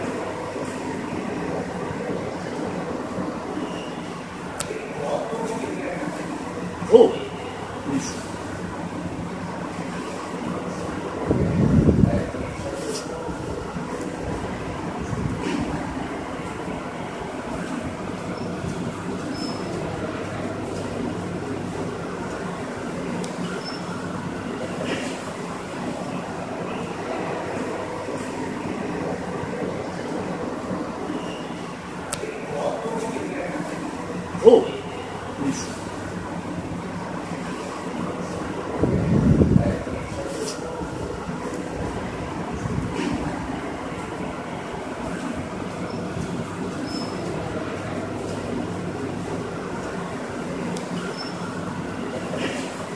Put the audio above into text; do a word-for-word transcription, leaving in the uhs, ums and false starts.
Oh, please. Oh, please.